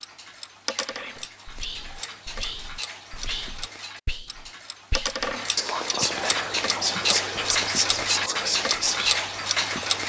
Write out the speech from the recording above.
(no speech)